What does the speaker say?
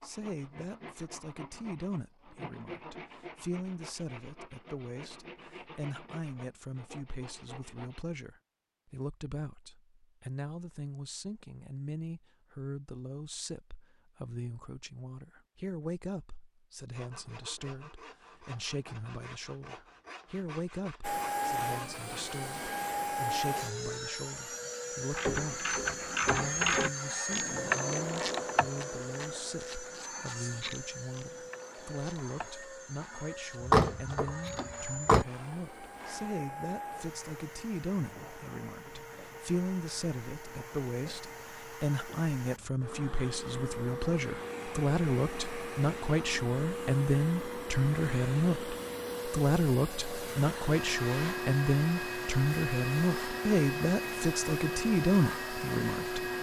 "Say, that fits like a tea, don't it?" he remarked, feeling the set of it at the waist and eyeing it from a few paces with real pleasure. They looked about, and now the thing was sinking, and Minnie heard the low sip of the encroaching water. "Here, wake up," said Hansen, disturbed, and shaking her by the shoulder. "Here, wake up," said Hansen, disturbed, and shaking her by the shoulder. They looked about, and now the thing was sinking, and Minnie heard the low sip of the encroaching water. The latter looked, not quite sure, and then turned her head and looked. "Say, that fits like a tea, don't it?" he remarked, feeling the set of it at the waist and eyeing it from a few paces with real pleasure. The latter looked, not quite sure, and then turned her head and looked. The latter looked, not quite sure, and then turned her head and looked. "Hey, that fits like a tea, don't it?" he remarked,